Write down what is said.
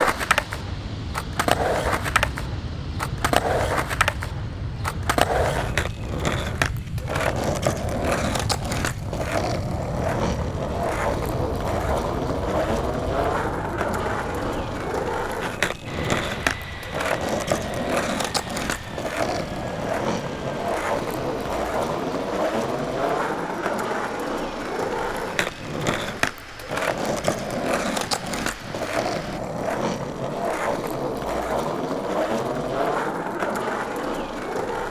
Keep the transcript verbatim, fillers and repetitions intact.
(no speech)